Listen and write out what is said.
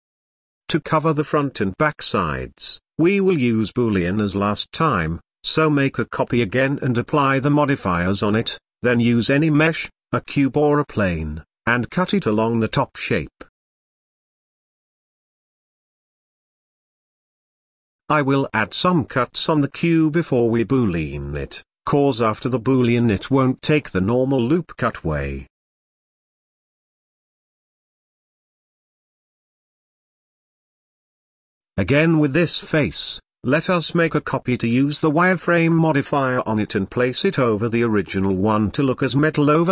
To cover the front and back sides, we will use Boolean as last time, so make a copy again and apply the modifiers on it, then use any mesh, a cube or a plane, and cut it along the top shape. I will add some cuts on the cube before we Boolean it, cause after the Boolean it won't take the normal loop cut way. Again with this face, let us make a copy to use the wireframe modifier on it and place it over the original one to look as metal over